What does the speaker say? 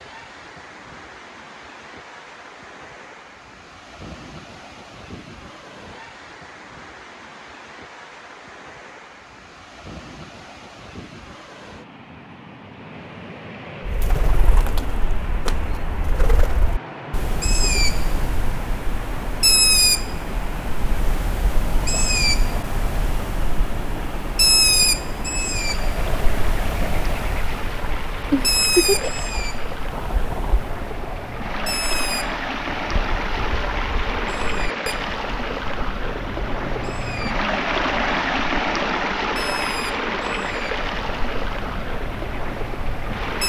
(no speech)